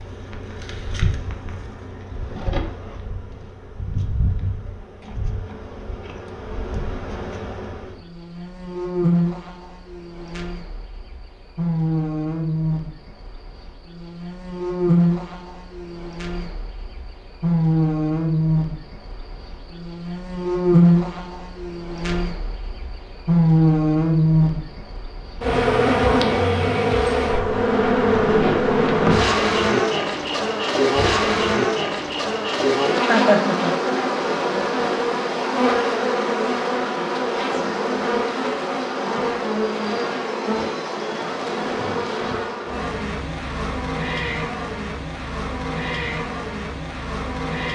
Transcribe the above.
(no speech)